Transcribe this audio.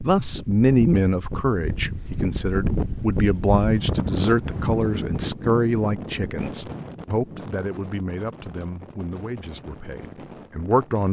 Thus, many men of courage, he considered, would be obliged to desert the colors and scurry like chickens, hoped that it would be made up to them when the wages were paid, and worked on